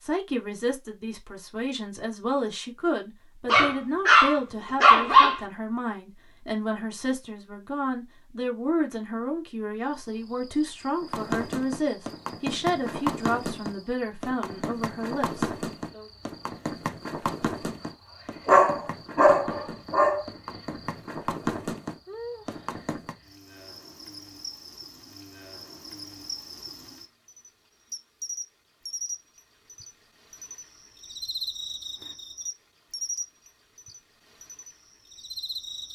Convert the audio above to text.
Psyche resisted these persuasions as well as she could, but they did not fail to have their effect on her mind, and when her sisters were gone, their words and her own curiosity were too strong for her to resist. He shed a few drops from the bitter fountain over her lips.